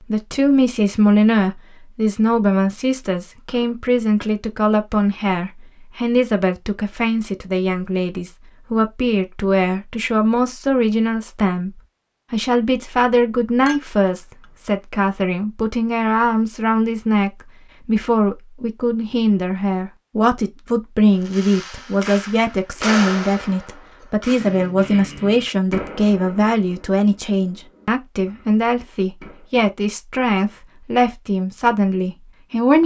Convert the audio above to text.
The two Mrs. Molyneux, this nobleman's sisters, came presently to call upon her, and Elizabeth took a fancy to the young ladies, who appeared to her to show a most original stamp. "I shall bid father good night first," said Catherine, putting her arms round his neck before we could hinder her. What it would bring with it was as yet extremely indefinite, but Isabel was in a situation that gave a value to any change. Active and healthy, yet his strength left him suddenly, and when